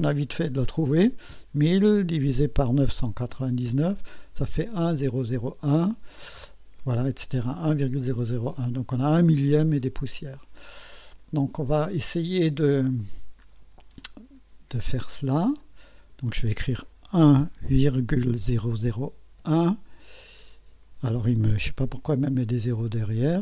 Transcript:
on a vite fait de le trouver. 1000 divisé par 999, ça fait 1,001, voilà, etc. 1,001. Donc on a 1 millième et des poussières. Donc on va essayer de faire cela. Donc je vais écrire 1,001. Alors je ne sais pas pourquoi il me met des zéros derrière.